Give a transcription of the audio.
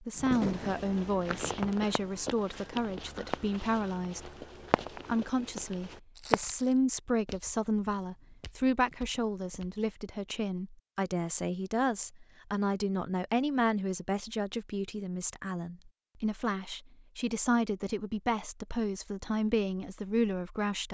The sound of her own voice in a measure restored the courage that had been paralysed. Unconsciously this slim sprig of Southern valour threw back her shoulders and lifted her chin. "I dare say he does, and I do not know any man who is a better judge of beauty than Mr. Allen." In a flash she decided that it would be best to pose for the time being as the ruler of Graustark.